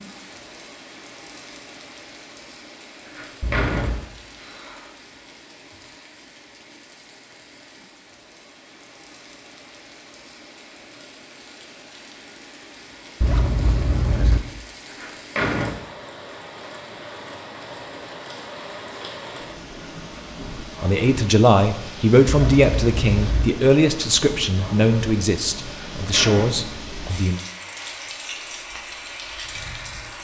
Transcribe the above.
On the 8th of July, he wrote from Dieppe to the king the earliest description known to exist of the shores of the